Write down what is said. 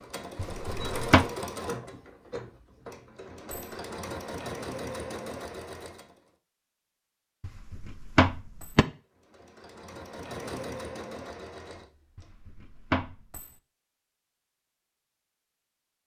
(no speech)